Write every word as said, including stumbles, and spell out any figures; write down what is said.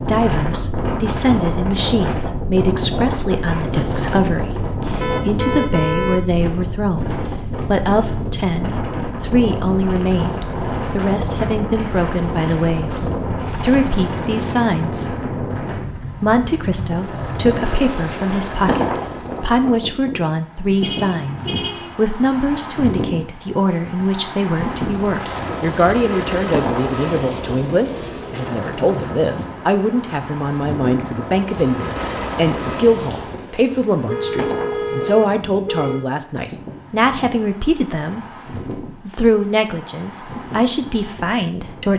Divers descended in machines made expressly on the Discovery into the bay where they were thrown, but of ten, three only remained, the rest having been broken by the waves. To repeat these signs, Monte Cristo took a paper from his pocket, upon which were drawn three signs, with numbers to indicate the order in which they were to be worked. Your guardian returned, I believe, at intervals to England? I had never told him this. I wouldn't have them on my mind for the Bank of England and the Guildhall, paved with Lombard Street, and so I told Charlie last night. Not having repeated them, through negligence, I should be fined, George